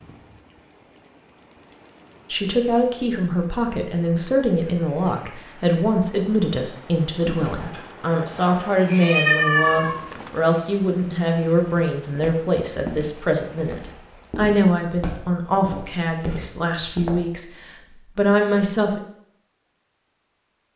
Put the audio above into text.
She took out a key from her pocket, and inserting it in the lock, at once admitted us into the dwelling. "I'm a soft hearted man, Moneylaws, or else you wouldn't have your brains in their place at this present minute. I know I've been an awful cad these last few weeks, but I'm myself